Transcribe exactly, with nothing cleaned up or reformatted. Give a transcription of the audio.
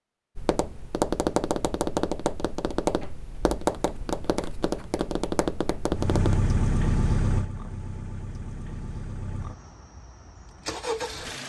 (no speech)